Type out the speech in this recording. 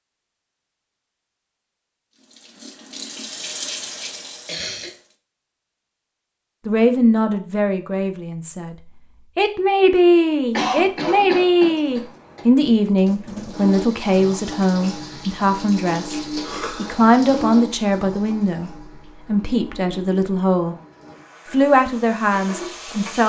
The Raven nodded very gravely and said, "It may be! It may be!" In the evening, when little Kay was at home and half undressed, he climbed up on the chair by the window, and peeped out of the little hole, flew out of their hands, and fell